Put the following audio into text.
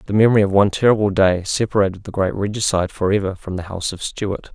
The memory of one terrible day separated the great regicide forever from the House of Stuart.